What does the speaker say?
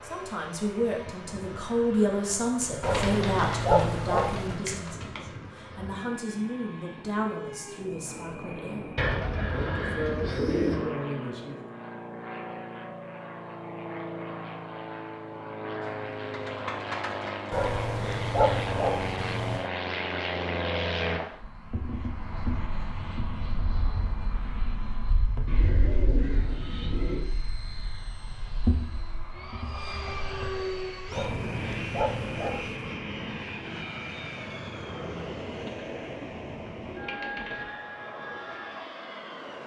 Sometimes we worked until the cold yellow sunset faded out over the darkening distances, and the hunter's moon looked down on us through the sparkling air.